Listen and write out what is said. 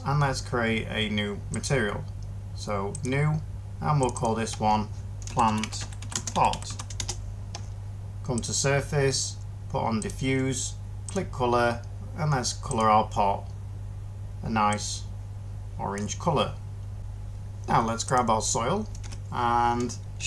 and let's create a new material. So new, and we'll call this one plant pot. Come to surface, put on diffuse, click colour, and let's colour our pot a nice orange colour. Now let's grab our soil and